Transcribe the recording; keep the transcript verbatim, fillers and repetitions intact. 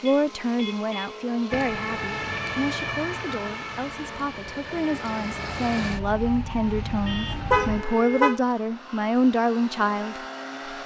Flora turned and went out feeling very happy, and as she closed the door, Elsie's papa took her in his arms, saying in loving, tender tones, "My poor little daughter, my own darling child!"